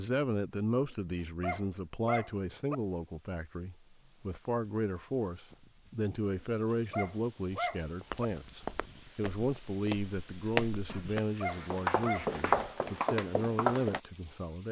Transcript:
It is evident that most of these reasons apply to a single local factory with far greater force than to a federation of locally scattered plants. It was once believed that the growing disadvantages of large industry would set an early limit to consolidation.